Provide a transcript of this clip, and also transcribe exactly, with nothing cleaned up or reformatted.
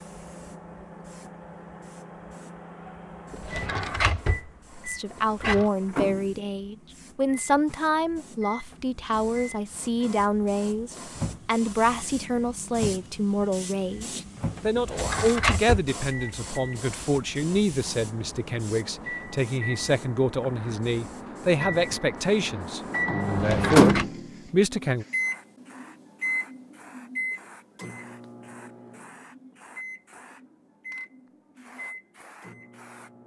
Of outworn buried age, when sometime lofty towers I see downraised, and brass eternal slave to mortal rage. They're not altogether dependent upon good fortune neither, said Mister Kenwigs, taking his second daughter on his knee. They have expectations, and therefore Mister Kenwigs